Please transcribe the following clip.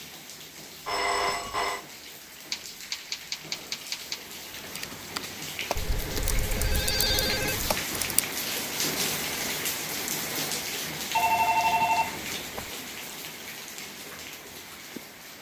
(no speech)